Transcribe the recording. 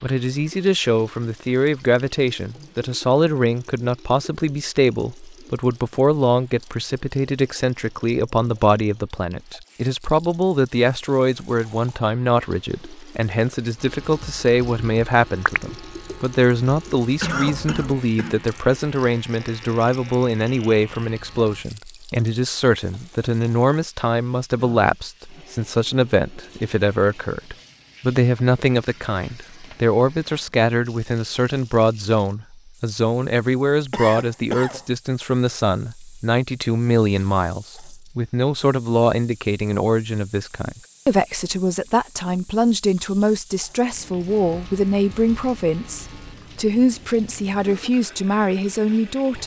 But it is easy to show from the theory of gravitation that a solid ring could not possibly be stable, but would before long get precipitated eccentrically upon the body of the planet. It is probable that the asteroids were at one time not rigid, and hence it is difficult to say what may have happened to them. But there is not the least reason to believe that their present arrangement is derivable in any way from an explosion, and it is certain that an enormous time must have elapsed since such an event, if it ever occurred. But they have nothing of the kind. Their orbits are scattered within a certain broad zone, a zone everywhere as broad as the Earth's distance from the Sun, 92 million miles, with no sort of law indicating an origin of this kind. Of Exeter was at that time plunged into a most distressful war with a neighbouring province, to whose prince he had refused to marry his only daughter.